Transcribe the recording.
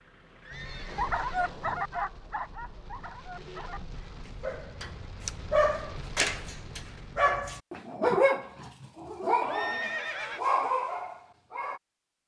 (no speech)